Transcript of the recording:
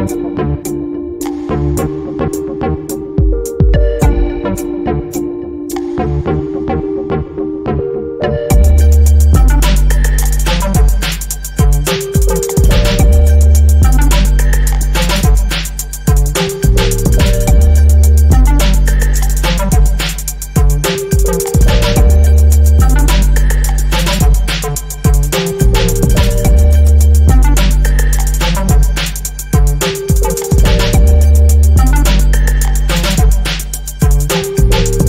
(no speech)